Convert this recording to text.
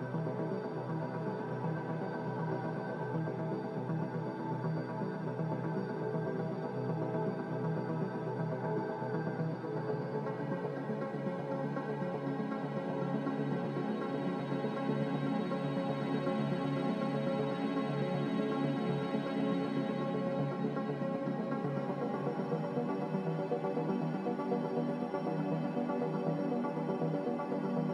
(no speech)